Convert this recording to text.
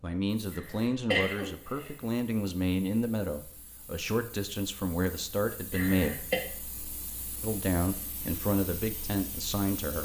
By means of the planes and rudders, a perfect landing was made in the meadow, a short distance from where the start had been made. Settled down in front of the big tent assigned to her.